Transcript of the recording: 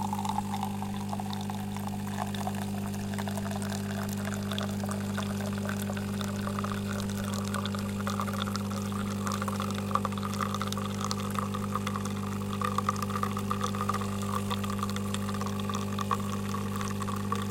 (no speech)